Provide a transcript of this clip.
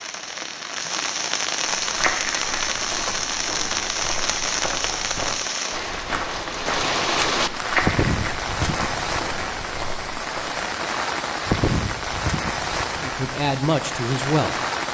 It could add much to his wealth.